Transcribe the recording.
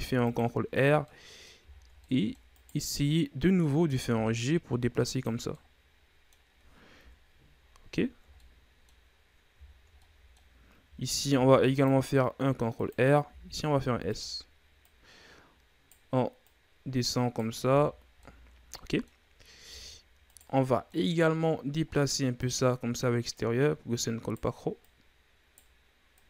différent CTRL R. Et essayer de nouveau différent G pour déplacer comme ça. Ok. Ici, on va également faire un CTRL R. Ici, on va faire un S. On descend comme ça. Ok. On va également déplacer un peu ça comme ça à l'extérieur pour que ça ne colle pas trop.